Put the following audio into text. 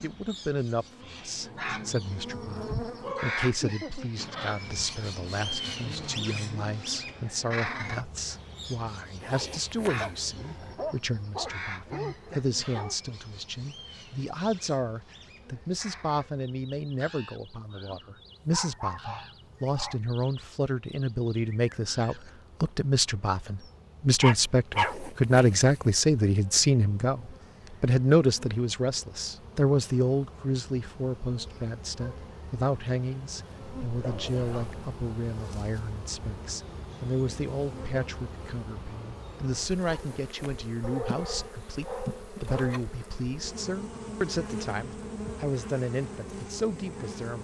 It would have been enough for us, said Mr. Bob, in case it had pleased God to spare the last of those 2 young lives and sorrowful deaths. Why, as to Stewart, you see, returned Mr. Boffin, with his hand still to his chin, the odds are that Mrs. Boffin and me may never go upon the water. Mrs. Boffin, lost in her own fluttered inability to make this out, looked at Mr. Boffin. Mr. Inspector could not exactly say that he had seen him go, but had noticed that he was restless. There was the old grisly 4-post bedstead, without hangings, and with a jail-like upper rim of iron and spikes. And there was the old patchwork counterpane. And the sooner I can get you into your new house, complete, the better you will be pleased, sir. Words at the time. I was then an infant, but so deep was their